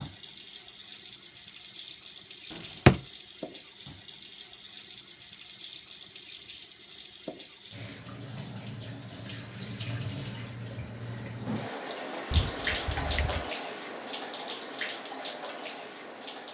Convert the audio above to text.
(no speech)